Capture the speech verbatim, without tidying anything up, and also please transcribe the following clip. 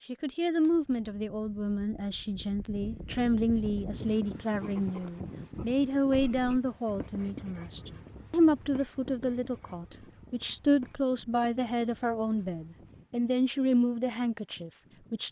She could hear the movement of the old woman as she gently, tremblingly, as Lady Clavering knew, made her way down the hall to meet her master. She came up to the foot of the little cot, which stood close by the head of her own bed, and then she removed a handkerchief, which